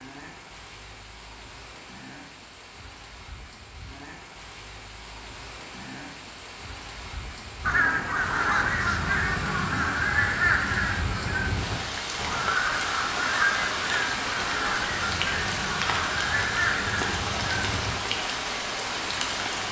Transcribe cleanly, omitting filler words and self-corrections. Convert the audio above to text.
(no speech)